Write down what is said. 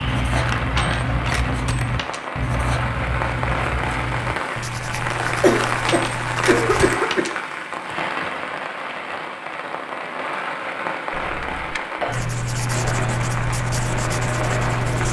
(no speech)